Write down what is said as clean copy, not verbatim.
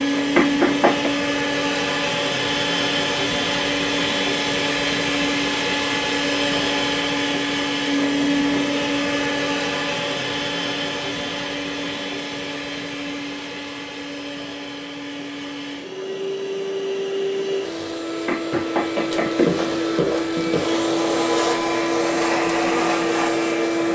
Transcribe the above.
(no speech)